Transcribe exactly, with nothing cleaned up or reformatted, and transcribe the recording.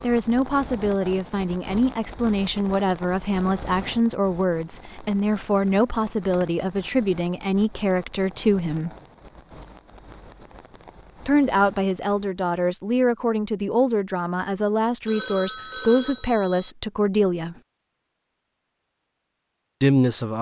There is no possibility of finding any explanation whatever of Hamlet's actions or words, and therefore no possibility of attributing any character to him. Turned out by his elder daughters, Lear, according to the older drama, as a last resource, goes with Perillus to Cordelia. Dimness of